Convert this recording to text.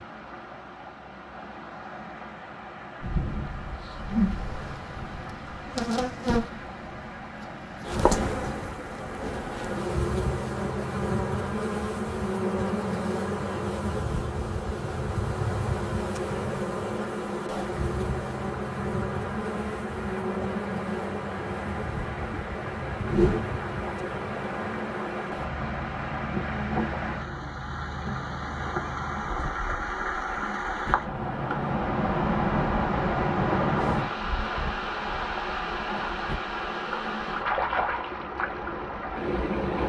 (no speech)